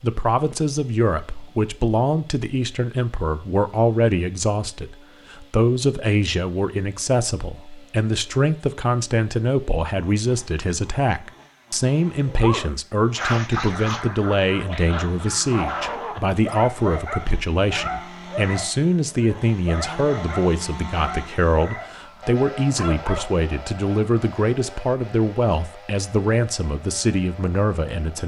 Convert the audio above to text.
The provinces of Europe, which belonged to the Eastern Emperor, were already exhausted. Those of Asia were inaccessible, and the strength of Constantinople had resisted his attack. Same impatience urged him to prevent the delay and danger of a siege by the offer of a capitulation, and as soon as the Athenians heard the voice of the Gothic herald, they were easily persuaded to deliver the greatest part of their wealth as the ransom of the city of Minerva and its